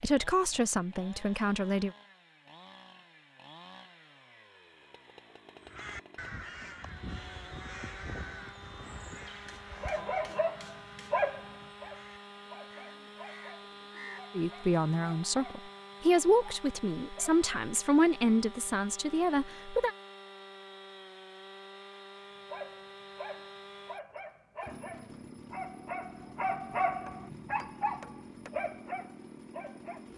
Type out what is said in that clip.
It had cost her something to encounter Lady... beyond their own circle. He has walked with me, sometimes from one end of the sands to the other, without...